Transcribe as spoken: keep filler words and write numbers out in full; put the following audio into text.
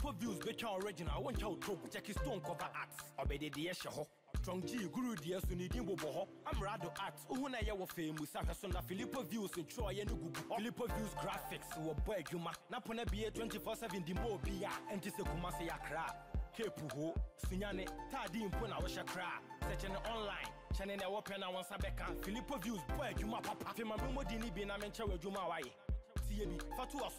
Poor views better original. I want you to check his stone cover arts. Obey the Eshaho. Trong G, Guru Dias, who need Boho. I'm Rado Arts. Who I was famous. I have Filippo views in Troy and Ugu. Filippo views graphics. Who boy, Juma. Napona be a twenty-four seven Dimo Bia. And just a Kumasi Akra. Kepuho. Sinyane. Tadi Impona Washakra. Such an online. Channel open and once a becca. Filippo views boy, Juma Papa. Fema Momo Dini Bina Mencha Juma Wai. Fatu